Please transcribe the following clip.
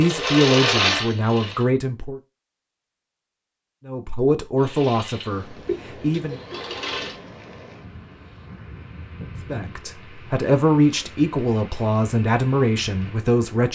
These theologians were now of great importance. No poet or philosopher, even respect, had ever reached equal applause and admiration with those wretched